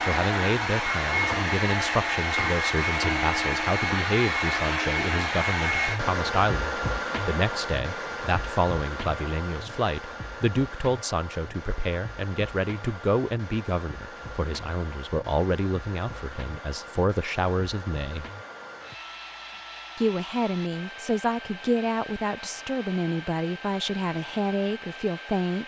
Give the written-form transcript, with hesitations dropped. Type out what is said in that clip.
For having laid their plans and given instructions to their servants and vassals how to behave to Sancho in his government of the promised island, the next day, that following Clavileño's flight, the duke told Sancho to prepare and get ready to go and be governor, for his islanders were already looking out for him as for the showers of May. "You ahead of me, so's I could get out without disturbing anybody if I should have a headache or feel faint,"